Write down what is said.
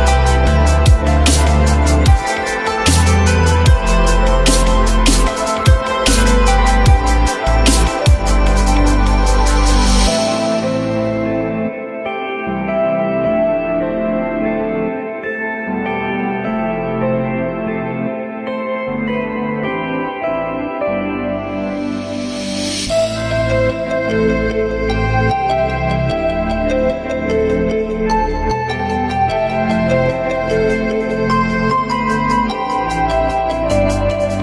(no speech)